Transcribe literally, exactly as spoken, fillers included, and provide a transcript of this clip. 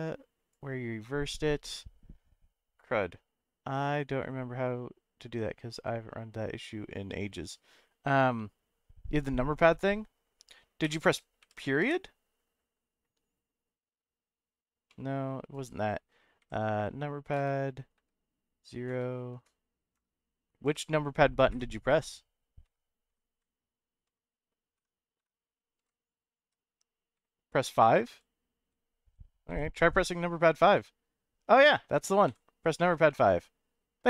uh, where you reversed it. Crud. I don't remember how to do that because I haven't run that issue in ages. Um, you have the number pad thing. Did you press period? No, it wasn't that. Uh, number pad zero. Which number pad button did you press? Press five. Okay, try pressing number pad five. Oh yeah, that's the one. Press number pad five.